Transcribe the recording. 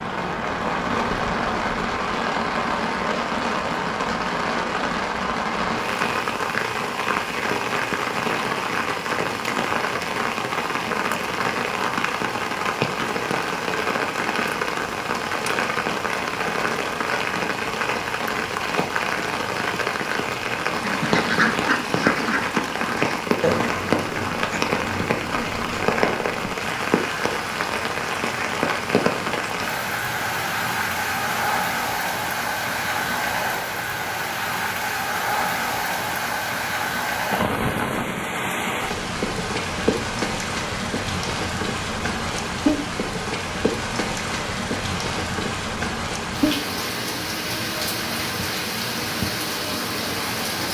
(no speech)